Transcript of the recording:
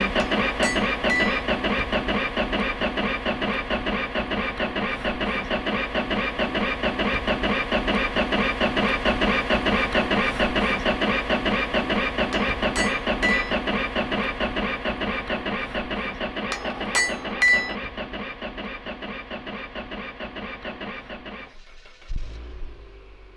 (no speech)